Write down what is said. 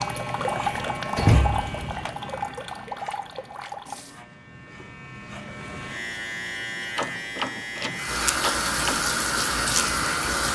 (no speech)